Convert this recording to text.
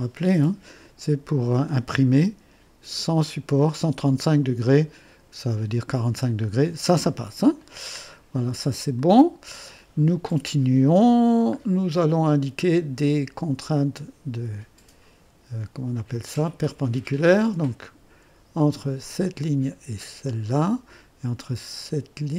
Rappelez, hein, c'est pour imprimer sans support, 135 degrés, ça veut dire 45 degrés, ça passe. Hein. Voilà, ça c'est bon. Nous continuons, nous allons indiquer des contraintes de, comment on appelle ça, perpendiculaires, donc entre cette ligne et celle-là, et entre cette ligne